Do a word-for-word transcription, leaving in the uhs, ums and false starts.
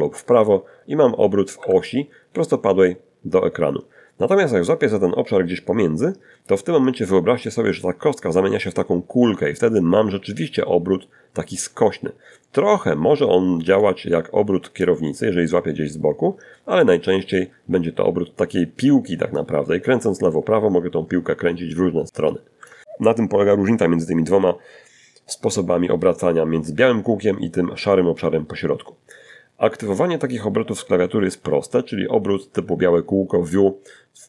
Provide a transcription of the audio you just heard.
bok w prawo i mam obrót w osi prostopadłej do ekranu. Natomiast jak złapię za ten obszar gdzieś pomiędzy, to w tym momencie wyobraźcie sobie, że ta kostka zamienia się w taką kulkę i wtedy mam rzeczywiście obrót taki skośny. Trochę może on działać jak obrót kierownicy, jeżeli złapię gdzieś z boku, ale najczęściej będzie to obrót takiej piłki tak naprawdę i kręcąc lewo-prawo mogę tą piłkę kręcić w różne strony. Na tym polega różnica między tymi dwoma sposobami obracania, między białym kółkiem i tym szarym obszarem po środku. Aktywowanie takich obrotów z klawiatury jest proste, czyli obrót typu białe kółko View